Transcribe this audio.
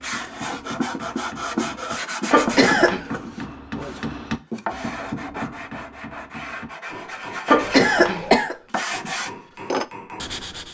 (no speech)